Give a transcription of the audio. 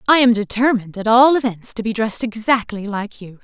I am determined at all events to be dressed exactly like you.